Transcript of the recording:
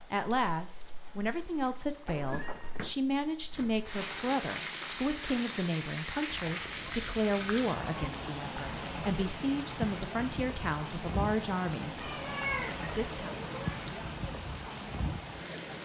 At last, when everything else had failed, she managed to make her brother, who was king of the neighboring country, declare war against the emperor, and besiege some of the frontier towns with a large army. This time